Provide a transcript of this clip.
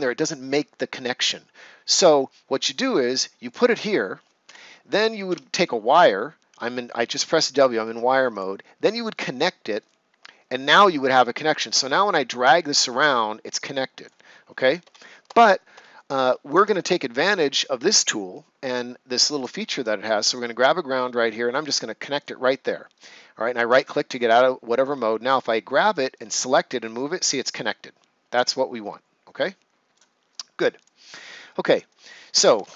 there, it doesn't make the connection. So what you do is you put it here, then you would take a wire. I just pressed W, I'm in wire mode. Then you would connect it, and now you would have a connection. So now when I drag this around, it's connected, okay? But we're going to take advantage of this tool and this little feature that it has. So we're going to grab a ground right here, and I'm just going to connect it right there. All right, and I right-click to get out of whatever mode. Now if I grab it and select it and move it, see, it's connected. That's what we want, okay? Good. Okay, so